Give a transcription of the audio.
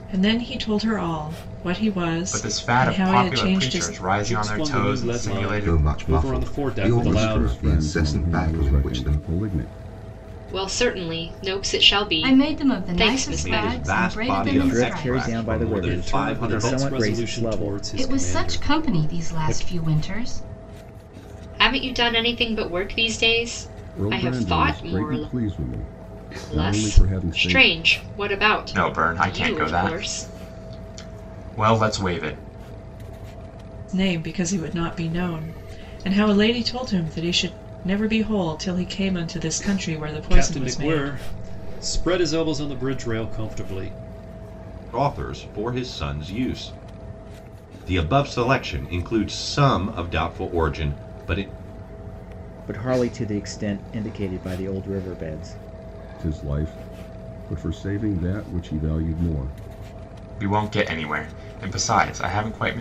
And then he told her all, what he was, but this fad of popular preachers rising on their toes and simulated much over on the foredeck with a loud the incessant battle in which them malignant. Well, certainly, Nopes it shall be. I made them of the nicest rags and braided them in stripes. Carried down by the women, 500 somewhat gracious level. It was such company these last few winters. Haven't you done anything but work these days? I have thought more less. Strange. What about? No, Bern, I can't go that. Well, let's waive it. Name, because he would not be known, and how a lady told him that he should never be whole till he came unto this country where the poison was made. Captain McWhirr spread his elbows on the bridge rail comfortably. Authors for his son's use. The above selection includes some of doubtful origin, but hardly to the extent indicated by the old riverbeds. His life, but for saving that which he valued more. We won't get anywhere, and besides, I haven't quite